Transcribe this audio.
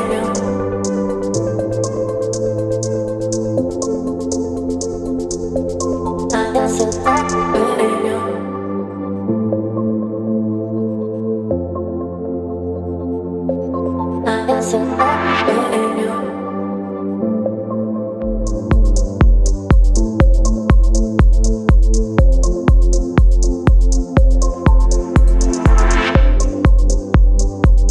(no speech)